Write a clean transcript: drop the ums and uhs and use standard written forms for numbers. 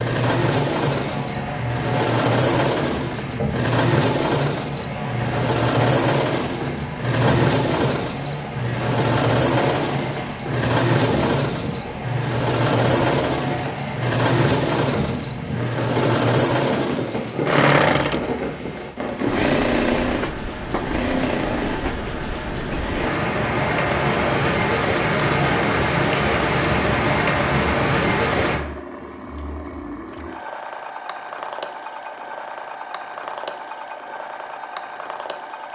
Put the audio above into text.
(no speech)